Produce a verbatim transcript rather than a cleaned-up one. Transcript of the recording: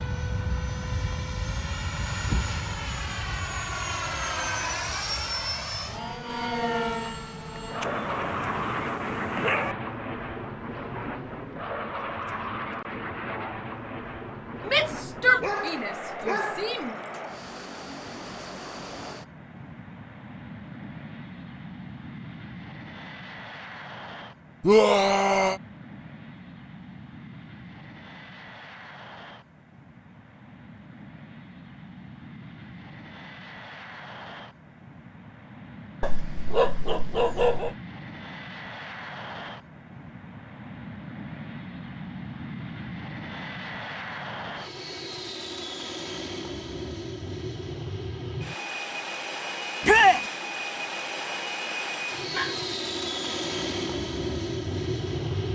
Mister Venus, you seem...